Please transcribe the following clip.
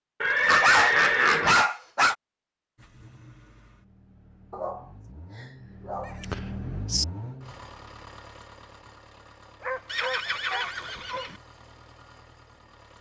(no speech)